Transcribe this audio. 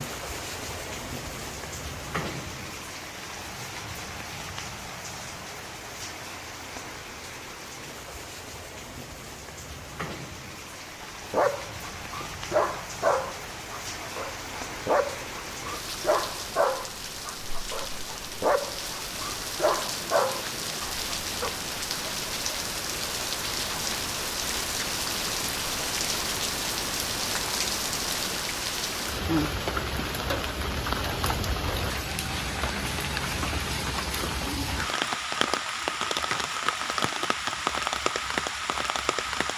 (no speech)